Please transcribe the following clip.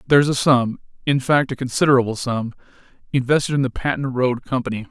There's a sum, in fact a considerable sum, invested in the Patent Road Company.